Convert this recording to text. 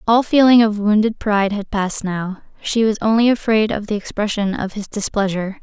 All feeling of wounded pride had passed now. She was only afraid of the expression of his displeasure.